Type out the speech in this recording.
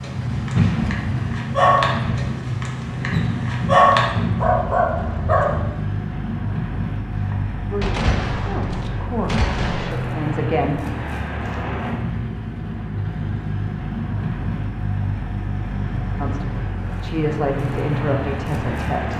Cool. Shake hands again. She is likely to interrupt a tete-a-tete.